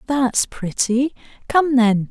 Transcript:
That's pretty. Come then,